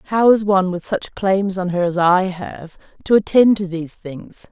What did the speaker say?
How is one with such claims on her as I have to attend to these things?